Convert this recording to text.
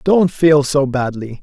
Don't feel so badly.